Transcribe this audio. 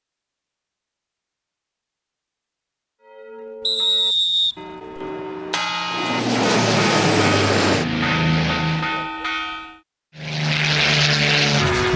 (no speech)